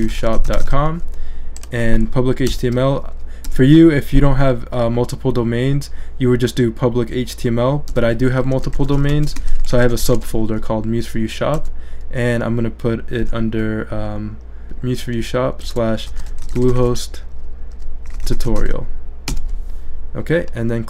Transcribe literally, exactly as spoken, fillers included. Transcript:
shop dot com. And public H T M L, for you, if you don't have uh, multiple domains, you would just do public H T M L, but I do have multiple domains, so I have a subfolder called Muse for You Shop, and I'm going to put it under um, Muse for You Shop slash Bluehost tutorial. Okay, and then